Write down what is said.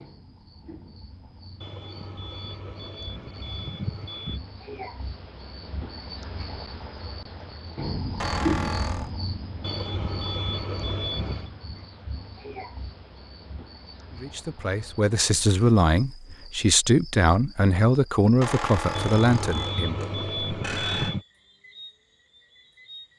Reached the place where the sisters were lying, she stooped down and held a corner of the cloth up to the lantern.